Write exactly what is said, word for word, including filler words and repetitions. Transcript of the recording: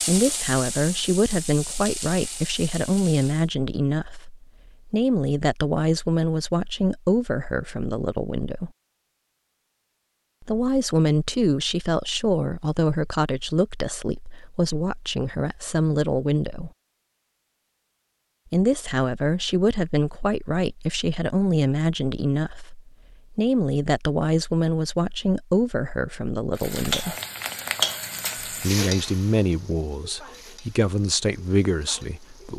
In this, however, she would have been quite right if she had only imagined enough, namely that the wise woman was watching over her from the little window. The wise woman, too, she felt sure, although her cottage looked asleep, was watching her at some little window. In this, however, she would have been quite right if she had only imagined enough, namely that the wise woman was watching over her from the little window. He engaged in many wars. He governed the state vigorously, but